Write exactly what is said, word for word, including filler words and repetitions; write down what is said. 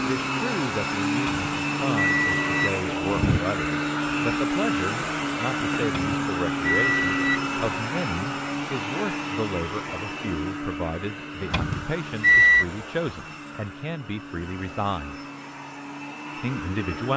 It is true that the amusement of some is the day's work of others; but the pleasure, not to say the useful recreation, of many is worth the labor of a few, provided the occupation is freely chosen and can be freely resigned. _Individuality.